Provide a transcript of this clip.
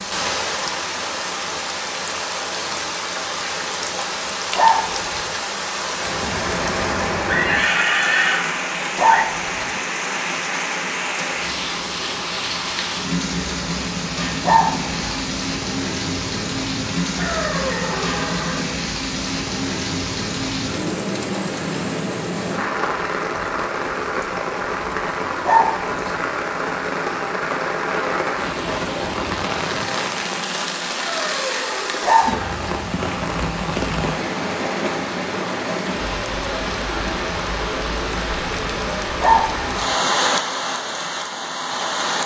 (no speech)